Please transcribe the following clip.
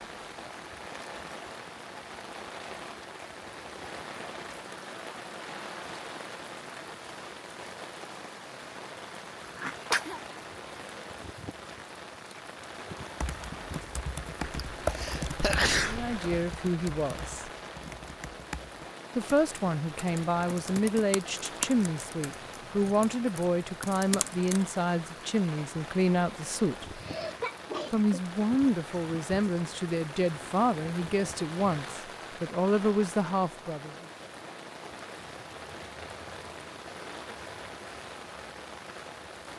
Idea of who he was. The first one who came by was a middle-aged chimney sweep who wanted a boy to climb up the insides of chimneys and clean out the soot. From his wonderful resemblance to their dead father, he guessed at once that Oliver was the half-brother.